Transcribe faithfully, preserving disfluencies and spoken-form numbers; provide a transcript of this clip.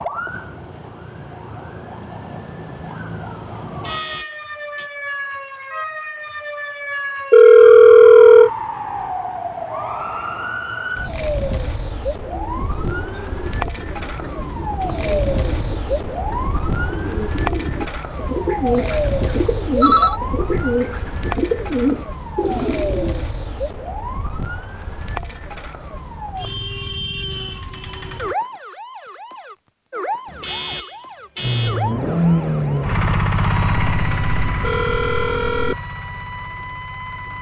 (no speech)